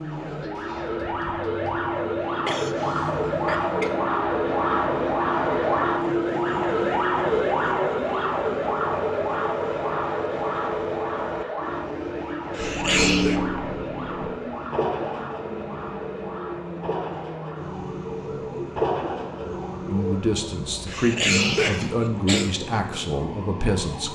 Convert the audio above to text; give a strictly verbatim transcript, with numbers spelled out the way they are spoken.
In the distance, the creaking of the ungreased axle of a peasant's